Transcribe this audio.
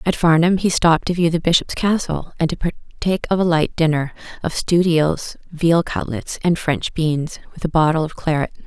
At Farnham, he stopped to view the bishop's castle and to partake of a light dinner of stewed eels, veal cutlets, and French beans, with a bottle of claret.